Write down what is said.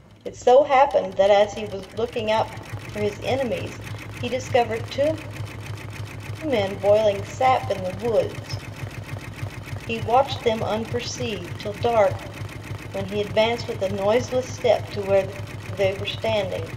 It so happened that as he was looking out for his enemies, he discovered two men boiling sap in the woods. He watched them unperceived till dark, when he advanced with a noiseless step to where they were standing.